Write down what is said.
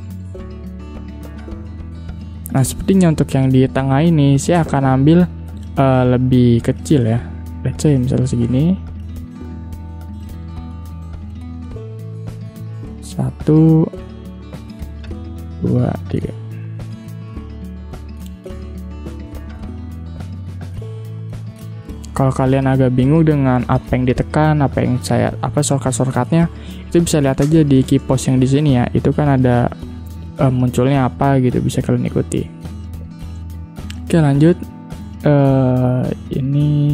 Nah, sepertinya untuk yang di tengah ini saya akan ambil lebih kecil ya. Let's say misalnya segini. 1, 2, 3. Kalau kalian agak bingung dengan apa yang ditekan, apa yang shortcut-shortcutnya, itu bisa lihat aja di key post yang di sini ya. Itu kan ada munculnya apa gitu, bisa kalian ikuti. Oke, lanjut. Ini